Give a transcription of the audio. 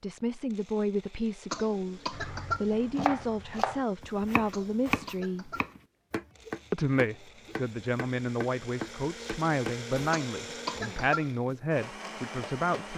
Dismissing the boy with a piece of gold, the lady resolved herself to unravel the mystery. "Certainly," said the gentleman in the white waistcoat, smiling benignly and patting Noah's head, which was about